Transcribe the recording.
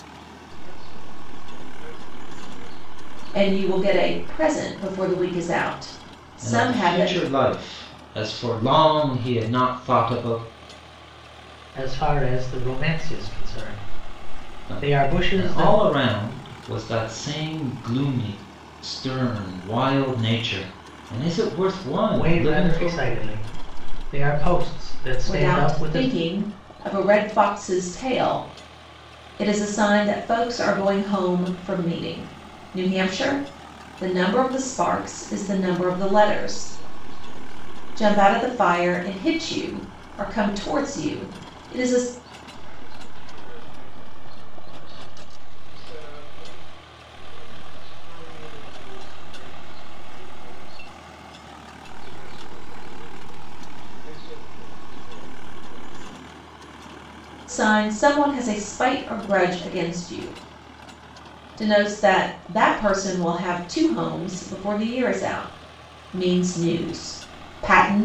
And you will get a present before the week is out. Some have it. Future life, as for long he had not thought about. As far as the romance is concerned, they are bushes. And all around was that same gloomy, stern, wild nature. And is it worth one? Wait rather excitedly. They are posts that stand up with thinking of a red fox's tail. It is a sign that folks are going home from meeting. New Hampshire, the number of the sparks is the number of the letters. Jump out of the fire and hit you, or come towards you. It is sign someone has a spite or grudge against you. Denotes that that person will have 2 homes before the year is out. Means news. Patent